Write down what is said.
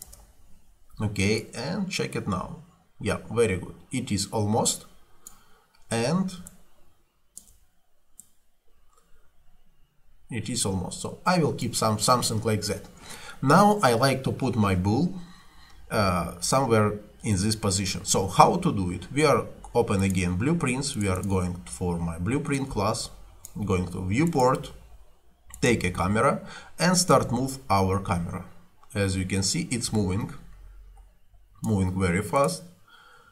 Okay, and check it now. Yeah, very good. It is almost. And it is almost. So I will keep something like that. Now I like to put my bull somewhere in this position. So how to do it? We are open again blueprints. We are going for my blueprint class, going to viewport, take a camera and start move our camera. As you can see, it's moving very fast.